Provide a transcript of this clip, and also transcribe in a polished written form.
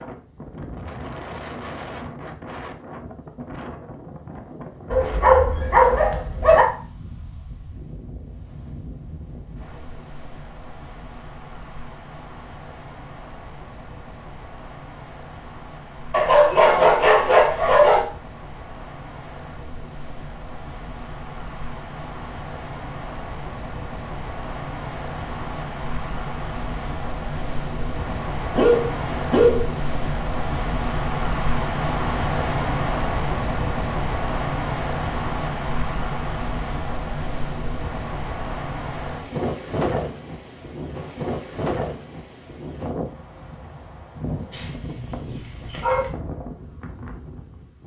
(no speech)